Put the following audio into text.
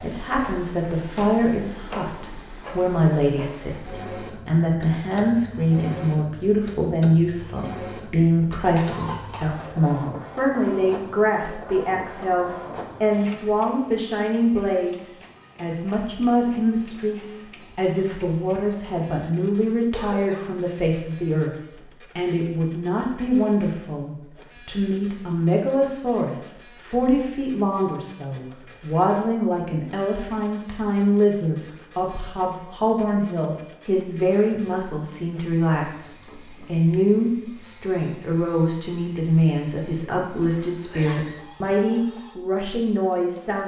It happens that the fire is hot where my lady sits, and that the hand screen is more beautiful than useful, being priceless but small. Firmly they grasped the axe hilt and swung the shining blades. As much mud in the streets as if the waters had but newly retired from the face of the earth. And it would not be wonderful to meet a megalosaurus 40 feet long or so, waddling like an elephantine lizard up Holborn Hill. His very muscles seemed to relax, and new strength arose to meet the demands of his uplifted spirit. Mighty rushing noise sounded